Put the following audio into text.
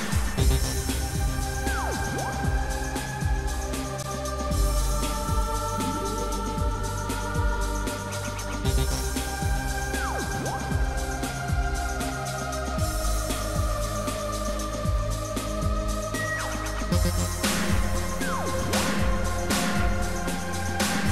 (no speech)